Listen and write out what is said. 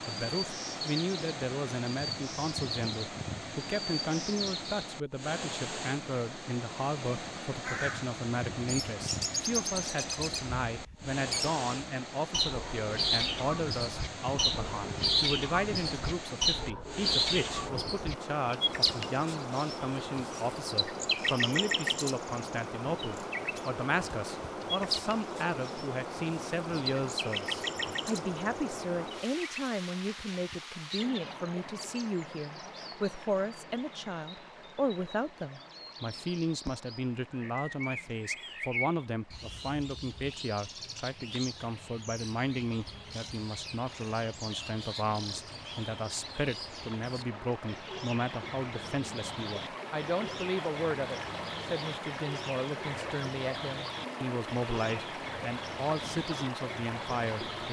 Beirut, we knew that there was an American consul general who kept in continual touch with the battleship anchored in the harbor for the protection of American interests. Few of us had closed an eye when at dawn an officer appeared and ordered us out of the harbor. We were divided into groups of 50, each of which was put in charge of a young non-commissioned officer from the military school of Constantinople or Damascus, or of some Arab who had seen several years' service. I'd be happy, sir, at any time when you can make it convenient for me to see you here, with Horace and the child, or without them. My feelings must have been written large on my face, for one of them, a fine-looking patriarch, tried to give me comfort by reminding me that we must not rely upon strength of arms, and that our spirit could never be broken, no matter how defenseless we were. I don't believe a word of it, said Mr. Dinsmore, looking sternly at him. He was mobilized, and all citizens of the empire